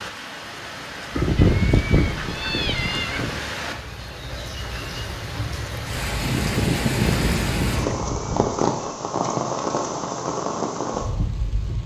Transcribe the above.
(no speech)